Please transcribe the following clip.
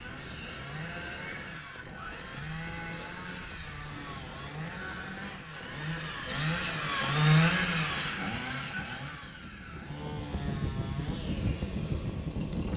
(no speech)